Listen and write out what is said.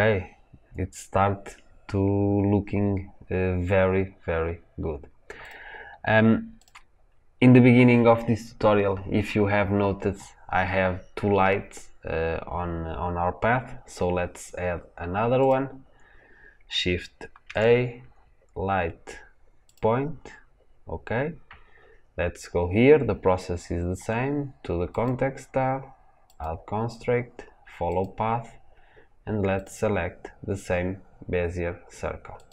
Okay, it starts to looking very good. In the beginning of this tutorial, if you have noticed, I have two lights on our path, so let's add another one. Shift A, light point. Okay, let's go here. The process is the same. To the context tab, add constraint, follow path, and let's select the same Bezier circle.